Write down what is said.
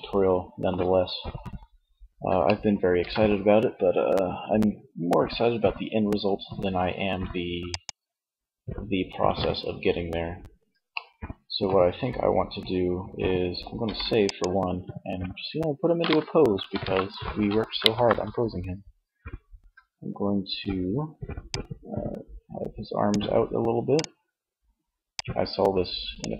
tutorial nonetheless. I've been very excited about it, but I'm more excited about the end result than I am the process of getting there. So what I think I want to do is I'm going to save for one, and just put him into a pose because we worked so hard on posing him. I'm going to have his arms out a little bit. I saw this in a